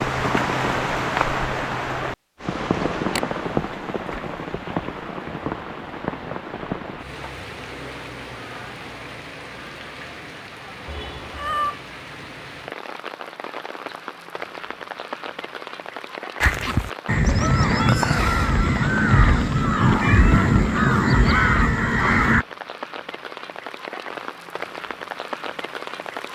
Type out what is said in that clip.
(no speech)